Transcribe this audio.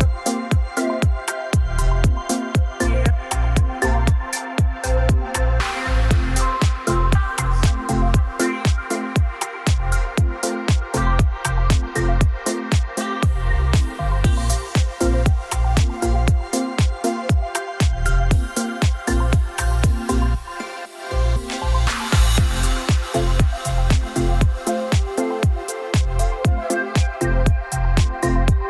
(no speech)